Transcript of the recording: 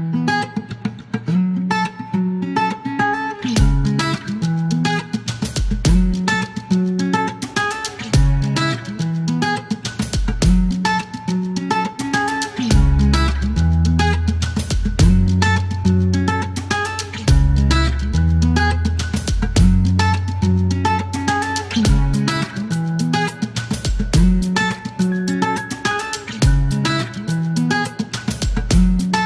(no speech)